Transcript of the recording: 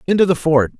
Into the fort.